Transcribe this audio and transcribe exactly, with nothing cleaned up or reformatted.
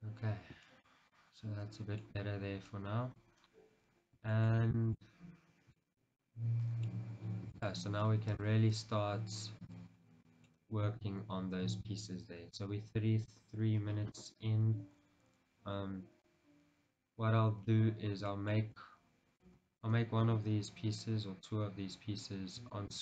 Okay, so that's a bit better there for now. And yeah, so now we can really start working on those pieces there. So we're thirty-three minutes in. Um, what I'll do is I'll make I'll make one of these pieces or two of these pieces on